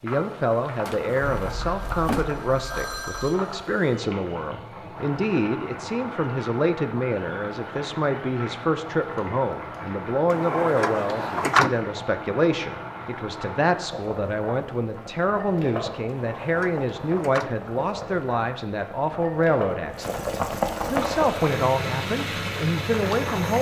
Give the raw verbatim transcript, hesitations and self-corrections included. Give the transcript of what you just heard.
The young fellow had the air of a self-confident rustic with little experience in the world. Indeed, it seemed from his elated manner as if this might be his first trip from home, and the blowing of oil wells incidental speculation. It was to that school that I went when the terrible news came that Harry and his new wife had lost their lives in that awful railroad accident. Yourself when it all happened, and he's been away from home